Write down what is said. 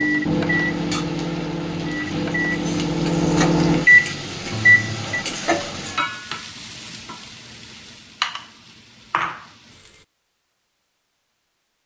(no speech)